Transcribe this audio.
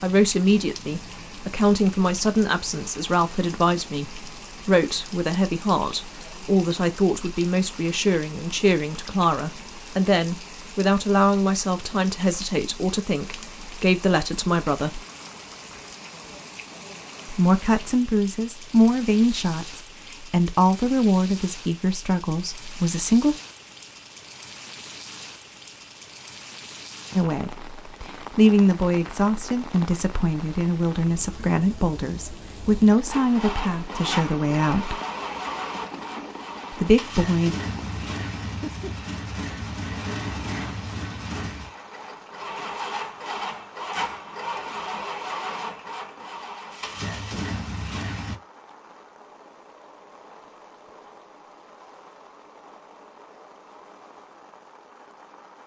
I wrote immediately, accounting for my sudden absence as Ralph had advised me; wrote, with a heavy heart, all that I thought would be most reassuring and cheering to Clara; and then, without allowing myself time to hesitate or to think, gave the letter to my brother. More cuts and bruises, more vain shots, and all the reward of his eager struggles was a single away, leaving the boy exhausted and disappointed in a wilderness of granite boulders, with no sign of a path to show the way out. The big boy